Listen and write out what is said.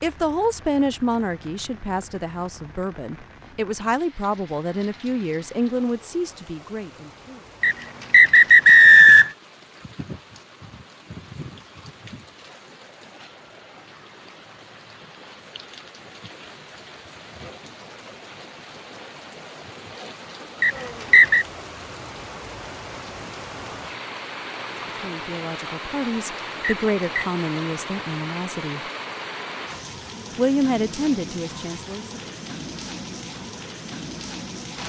If the whole Spanish monarchy should pass to the House of Bourbon, it was highly probable that in a few years England would cease to be great and free. Between theological parties, the greater commonly is their animosity. William had attended to his chancellor's